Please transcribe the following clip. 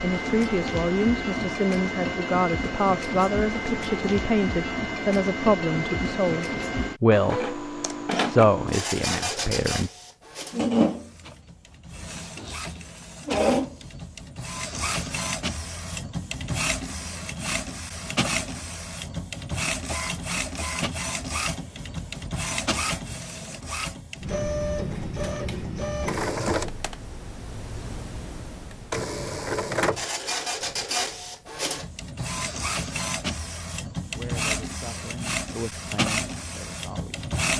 In his previous volumes, Mr. Symonds had regarded the past rather as a picture to be painted than as a problem to be solved. Well, so is the Emancipator. With time, there is always